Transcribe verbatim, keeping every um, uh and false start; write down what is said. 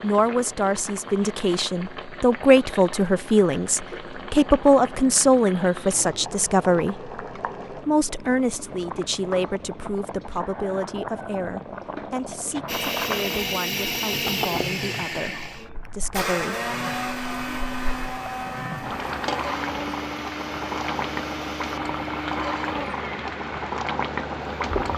Nor was Darcy's vindication, though grateful to her feelings, capable of consoling her for such discovery. Most earnestly did she labor to prove the probability of error, and seek to clear the one without involving the other. Discovery.